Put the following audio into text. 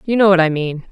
You know what I mean.